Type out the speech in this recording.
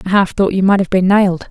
Half thought you might have been nailed.